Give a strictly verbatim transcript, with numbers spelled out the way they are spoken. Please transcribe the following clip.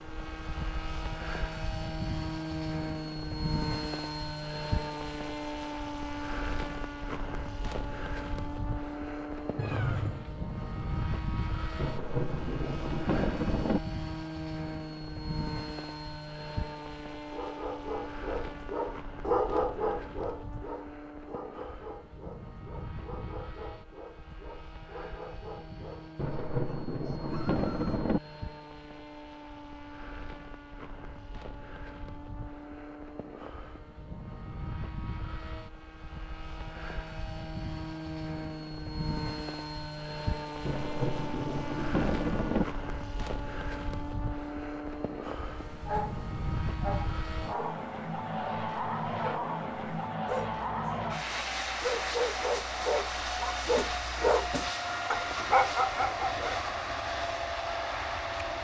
(no speech)